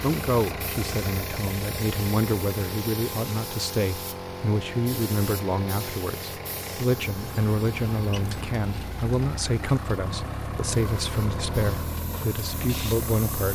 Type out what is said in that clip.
"Don't go," she said in a tone that made him wonder whether he really ought not to stay, and which he remembered long afterwards. "Religion, and religion alone, can, I will not say comfort us, but save us from despair." To dispute about Bonaparte